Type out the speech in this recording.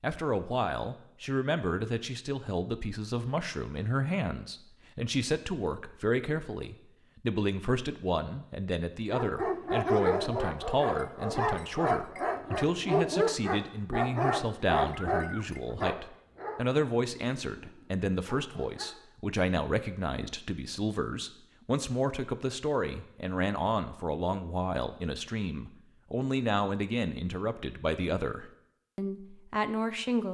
After a while, she remembered that she still held the pieces of mushroom in her hands, and she set to work very carefully, nibbling first at one and then at the other, and growing sometimes taller and sometimes shorter, until she had succeeded in bringing herself down to her usual height. Another voice answered, and then the first voice, which I now recognized to be Silver's, once more took up the story and ran on for a long while in a stream, only now and again interrupted by the other. At North Shingle,